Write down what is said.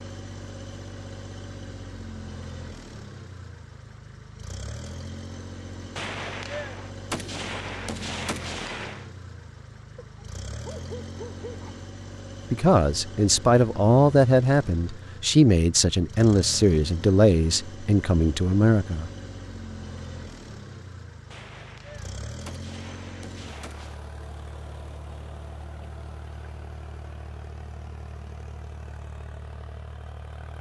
Because, in spite of all that had happened, she made such an endless series of delays in coming to America.